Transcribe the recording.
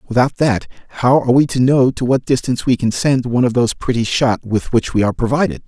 Without that, how are we to know to what distance we can send one of those pretty shot with which we are provided?